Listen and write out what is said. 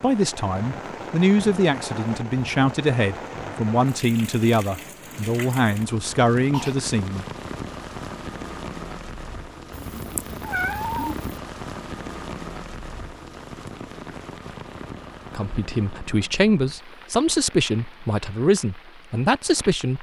By this time, the news of the accident had been shouted ahead from one team to the other, and all hands were scurrying to the scene. Accompanied him to his chambers, some suspicion might have arisen, and that suspicion